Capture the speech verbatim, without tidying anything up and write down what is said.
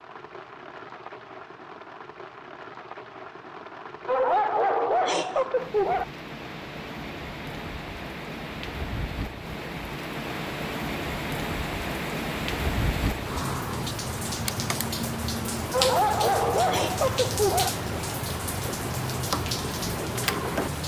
(no speech)